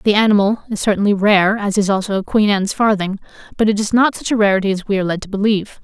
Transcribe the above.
The animal is certainly rare, as is also Queen Anne's farthing, but it is not such a rarity as we are led to believe.